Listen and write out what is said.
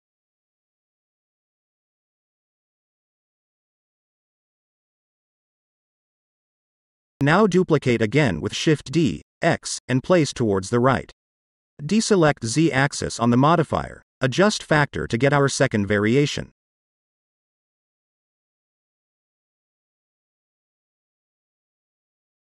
Now duplicate again with Shift-D, X, and place towards the right. Deselect Z-axis on the modifier. Adjust factor to get our second variation.